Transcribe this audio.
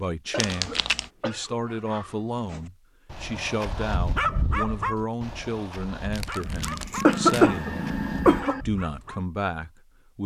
By chance, he started off alone. She shoved out one of her own children after him, saying, "Do not come back."